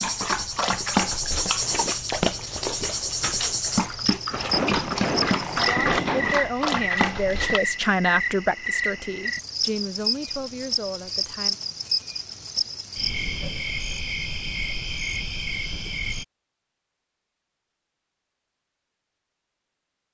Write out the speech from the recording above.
With their own hands their Swiss china after breakfast or tea. Jane was only 12 years old at the time.